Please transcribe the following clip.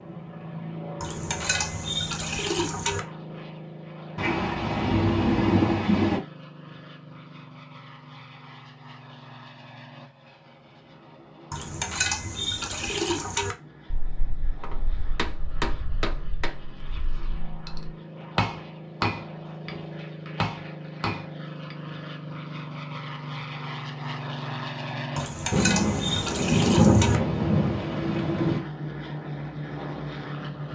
(no speech)